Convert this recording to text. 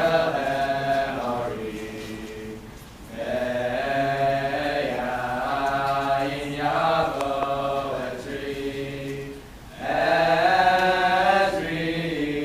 (no speech)